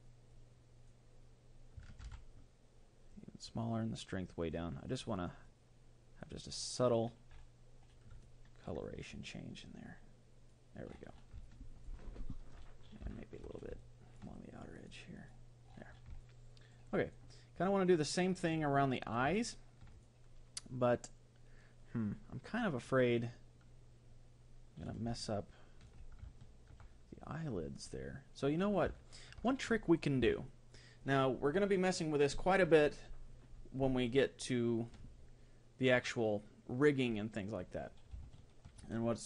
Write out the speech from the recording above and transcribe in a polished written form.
Even smaller and the strength way down. I just want to have just a subtle coloration change in there. There we go. And maybe a little bit along the outer edge here. There. Okay. Kind of want to do the same thing around the eyes, but I'm kind of afraid I'm going to mess up the eyelids there. So you know what? One trick we can do. Now, we're going to be messing with this quite a bit when we get to the actual rigging and things like that. And what's